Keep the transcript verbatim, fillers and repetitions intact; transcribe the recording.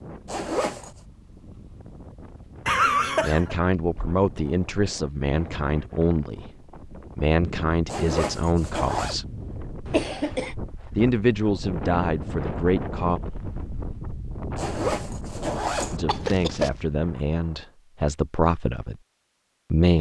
Mankind will promote the interests of mankind only. Mankind is its own cause. The individuals have died for the great cause of thanks after them and has the profit of it. Man